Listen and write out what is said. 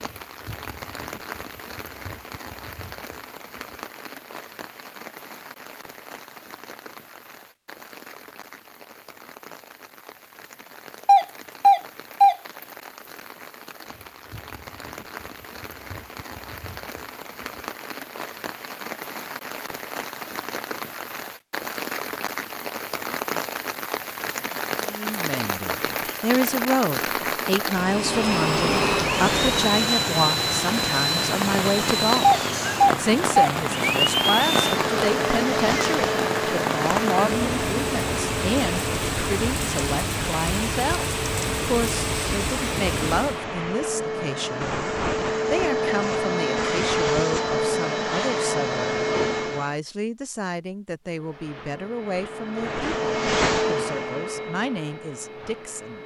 There is a road 8 miles from London, up which I have walked sometimes on my way to golf. Sing Sing is a first-class, up-to-date penitentiary with all modern improvements and pretty select clientele. Of course, they didn't make love in this location. They are come from the Acacia Road of some other suburb, wisely deciding that they will be better away from their people. Observers, my name is Dixon.